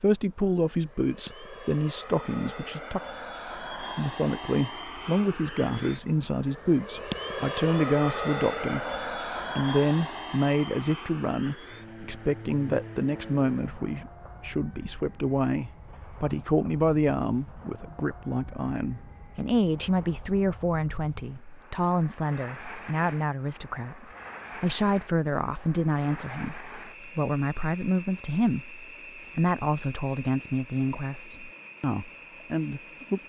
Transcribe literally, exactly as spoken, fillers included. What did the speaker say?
First he pulled off his boots, then his stockings, which he tucked methodically, along with his garters, inside his boots. I turned aghast to the doctor, and then made as if to run, expecting that the next moment we should be swept away. But he caught me by the arm with a grip like iron. In age, he might be three or four and twenty, tall and slender, an out-and-out aristocrat. I shied further off and did not answer him. What were my private movements to him? And that also told against me at the inquest. Oh, and look